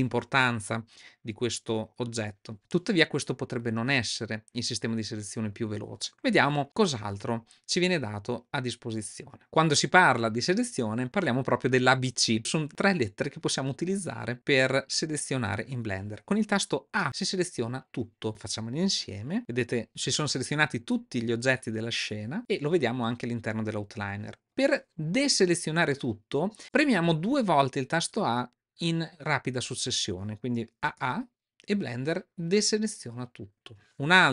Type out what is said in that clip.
l'importanza di questo oggetto. Tuttavia questo potrebbe non essere il sistema di selezione più veloce. Vediamo cos'altro ci viene dato a disposizione. Quando si parla di selezione parliamo proprio dell'ABC. Sono 3 lettere che possiamo utilizzare per selezionare in Blender. Con il tasto A si seleziona tutto. Facciamoli insieme. Vedete, si sono selezionati tutti gli oggetti della scena e lo vediamo anche all'interno dell'outliner. Per deselezionare tutto premiamo 2 volte il tasto A in rapida successione, quindi AA, e Blender deseleziona tutto.